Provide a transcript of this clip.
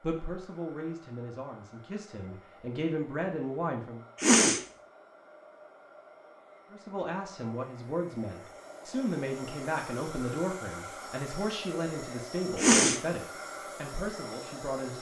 But Percival raised him in his arms and kissed him and gave him bread and wine from... Percival asked him what his words meant. Soon the maiden came back and opened the door for him, and his horse she led into the stable and she fed it. And Percival she brought into